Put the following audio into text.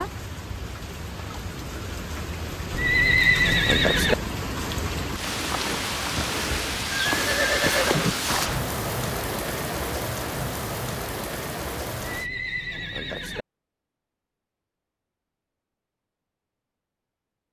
Mantap sekali. Mantap sekali.